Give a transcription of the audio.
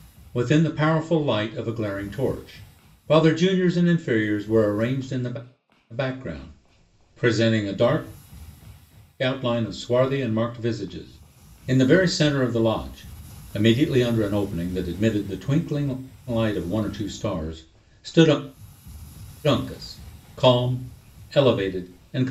within the powerful light of a glaring torch, while their juniors and inferiors were arranged in the background, presenting a dark outline of swarthy and marked visages. In the very center of the lodge, immediately under an opening that admitted the twinkling light of 1 or 2 stars, stood Uncas, calm, elevated,